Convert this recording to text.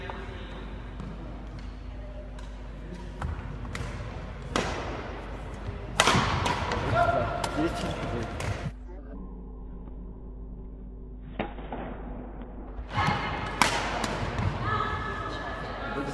(no speech)